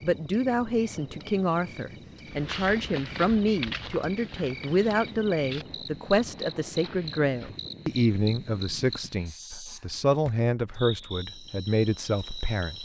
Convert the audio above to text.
But do thou hasten to King Arthur, and charge him from me to undertake without delay the quest of the Sacred Grail." The evening of the 16th, the subtle hand of Herstwood had made itself apparent.